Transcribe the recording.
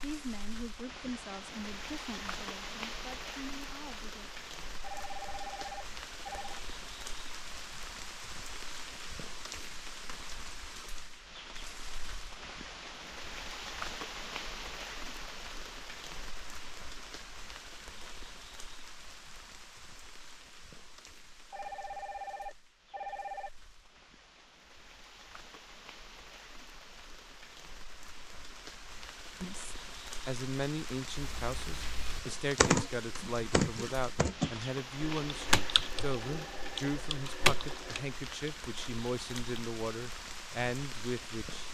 These men who grouped themselves under different appellations but seemingly all began. As in many ancient houses, the staircase got its light from without and had a view on the street. Dover drew from his pocket a handkerchief which he moistened in the water and with which